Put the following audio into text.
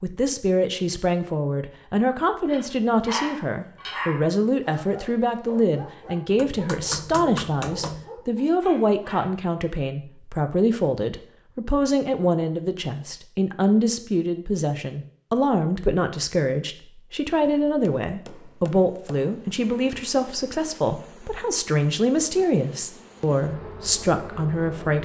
With this spirit she sprang forward, and her confidence did not deceive her. Her resolute effort threw back the lid, and gave to her astonished eyes the view of a white cotton counterpane, properly folded, reposing at one end of the chest, in undisputed possession. Alarmed, but not discouraged, she tried it another way. A bolt flew, and she believed herself successful. But how strangely mysterious! Or, struck on her affrighted